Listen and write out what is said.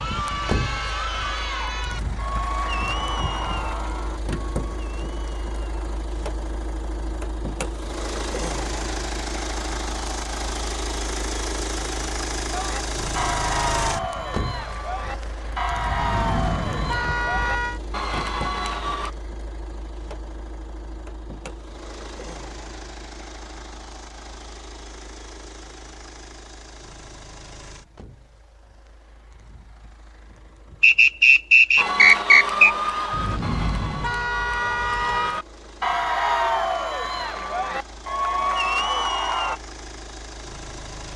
(no speech)